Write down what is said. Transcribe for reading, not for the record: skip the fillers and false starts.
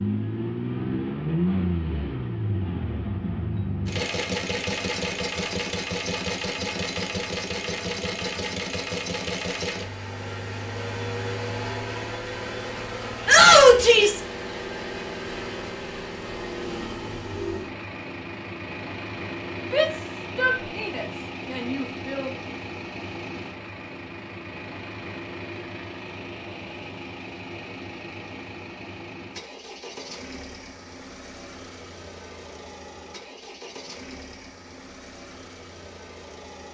Oh, jeez! Mr. Penis, can you fill...